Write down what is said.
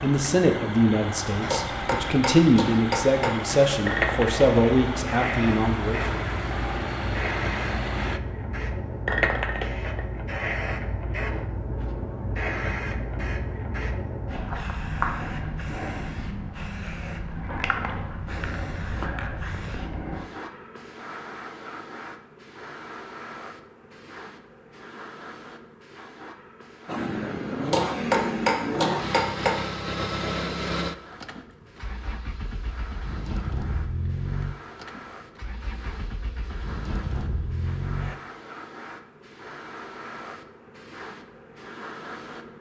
In the Senate of the United States, which continued in executive session for several weeks after the inauguration.